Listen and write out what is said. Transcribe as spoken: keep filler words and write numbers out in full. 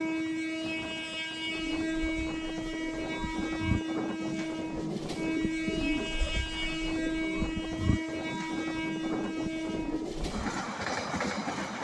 (no speech)